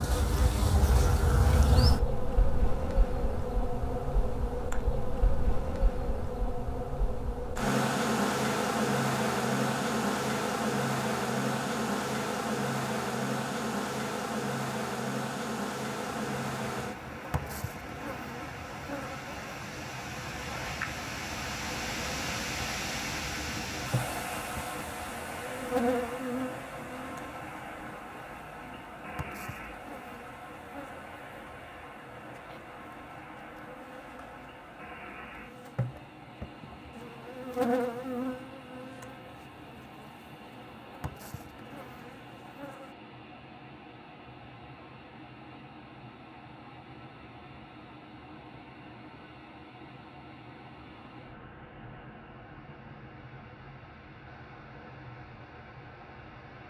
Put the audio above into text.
(no speech)